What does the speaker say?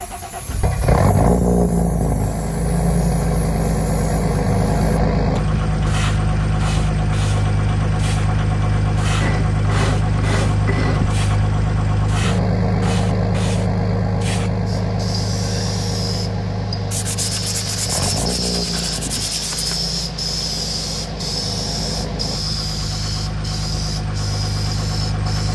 (no speech)